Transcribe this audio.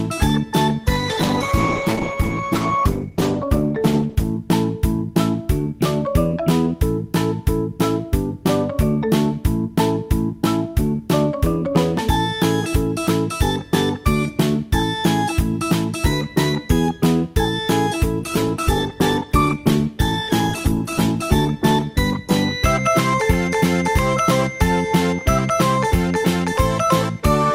(no speech)